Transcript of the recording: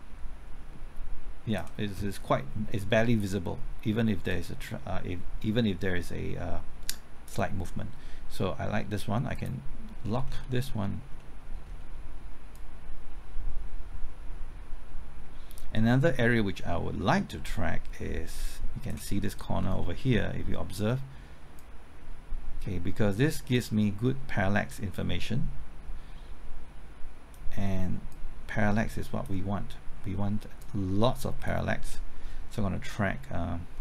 yeah, it's barely visible, even if there is a slight movement. So I like this one. I can lock this one. Another area which I would like to track is, you can see this corner over here if you observe, okay, because this gives me good parallax information, and parallax is what we want. We want lots of parallax, so I'm going to track